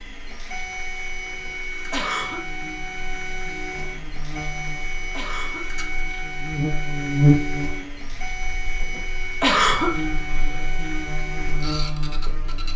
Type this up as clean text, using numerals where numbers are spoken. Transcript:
(no speech)